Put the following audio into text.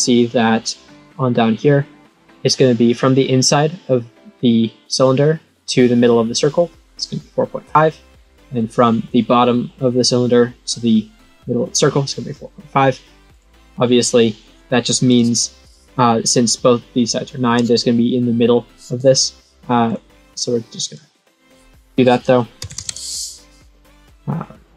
see that on down here, it's going to be from the inside of the cylinder to the middle of the circle. It's going to be 4.5. And from the bottom of the cylinder to the middle of the circle, it's going to be 4.5. Obviously, that just means since both these sides are 9, there's going to be in the middle of this. So we're just going to do that though.